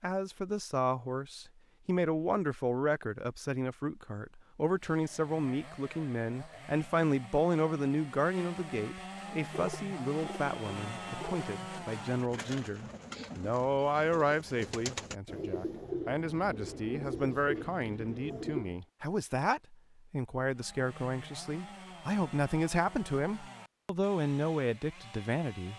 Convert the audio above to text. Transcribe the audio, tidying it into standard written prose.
As for the Sawhorse, he made a wonderful record upsetting a fruit cart, overturning several meek-looking men, and finally bowling over the new guardian of the gate, a fussy little fat woman appointed by General Ginger. "No, I arrived safely," answered Jack, "and His Majesty has been very kind indeed to me." "How is that?" inquired the Scarecrow anxiously. "I hope nothing has happened to him." Although in no way addicted to vanity,